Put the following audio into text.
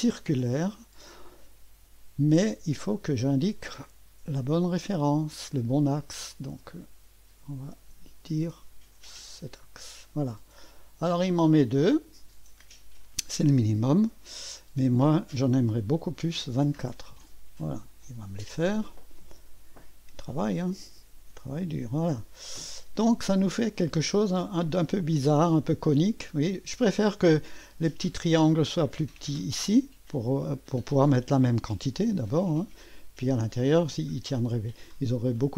circulaire, mais il faut que j'indique la bonne référence, le bon axe. Donc on va dire cet axe. Voilà. Alors il m'en met 2, c'est le minimum, mais moi j'en aimerais beaucoup plus, 24. Voilà, il va me les faire. Il travaille, hein, il travaille dur. Voilà. Donc ça nous fait quelque chose d'un peu bizarre, un peu conique. Oui, je préfère que les petits triangles soient plus petits ici, pour pouvoir mettre la même quantité d'abord, hein. Puis à l'intérieur, ils auraient beaucoup